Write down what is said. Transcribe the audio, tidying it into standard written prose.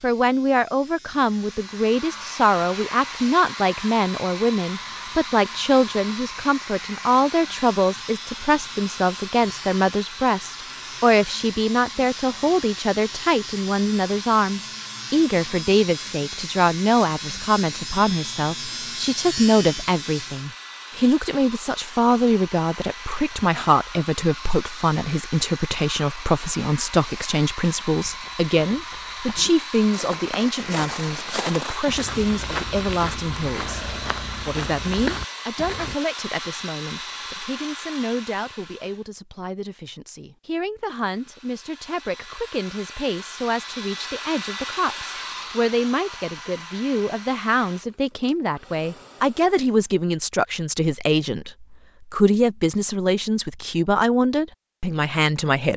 For when we are overcome with the greatest sorrow, we act not like men or women, but like children whose comfort in all their troubles is to press themselves against their mother's breast, or if she be not there, to hold each other tight in one another's arms. Eager for David's sake to draw no adverse comment upon herself, she took note of everything. He looked at me with such fatherly regard that it pricked my heart ever to have poked fun at his interpretation of prophecy on stock exchange principles. Again, the chief things of the ancient mountains and the precious things of the everlasting hills. What does that mean? I don't recollect it at this moment, but Higginson no doubt will be able to supply the deficiency. Hearing the hunt, Mr. Tebrick quickened his pace so as to reach the edge of the copse, where they might get a good view of the hounds if they came that way. I gathered he was giving instructions to his agent. Could he have business relations with Cuba, I wondered? Putting my hand to my head.